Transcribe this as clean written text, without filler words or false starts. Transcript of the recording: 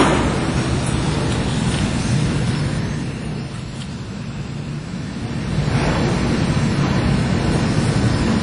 (no speech)